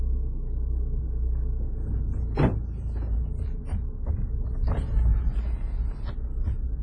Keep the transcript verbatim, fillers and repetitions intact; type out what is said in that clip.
(no speech)